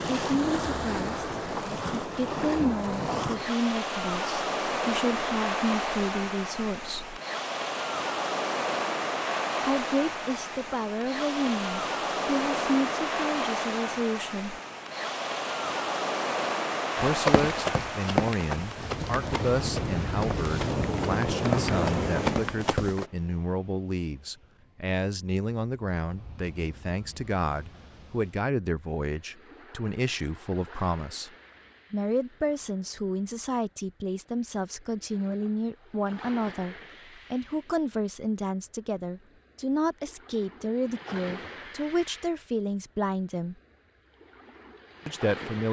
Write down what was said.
You'd be surprised. If people know you have no plans, you should have been fully resourced. How great is the power of a woman who has made psychology a solution? Corselet and Morion, Arquebus and Halberd flashed in the sun that flickered through innumerable leagues, as, kneeling on the ground, they gave thanks to God, who had guided their voyage to an issue full of promise. Married persons who in society place themselves continually near one another, and who converse and dance together, do not escape the ridicule to which their feelings blind them. That familiar